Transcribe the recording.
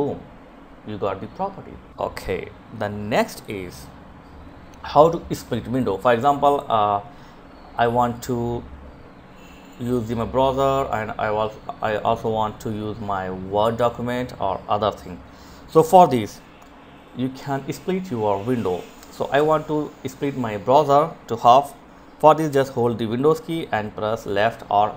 boom, you got the property. Okay, the next is how to split window. For example, I want to use my browser, and I also want to use my Word document or other thing. So for this, you can split your window. So I want to split my browser to half. For this, just hold the Windows key and press left or